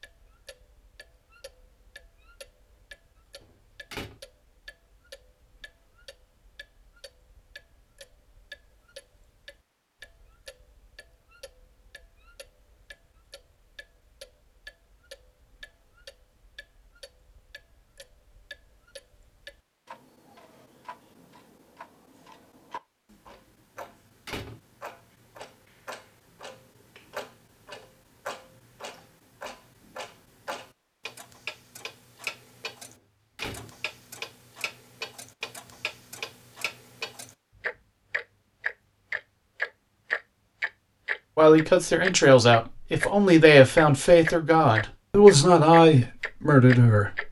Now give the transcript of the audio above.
While he cuts their entrails out. If only they have found faith or God. It was not I murdered her.